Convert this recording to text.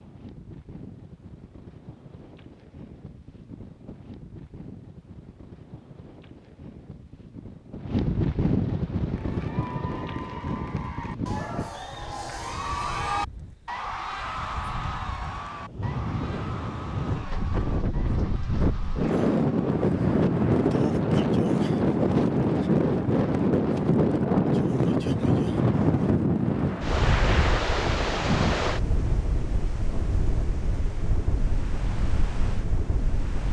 (no speech)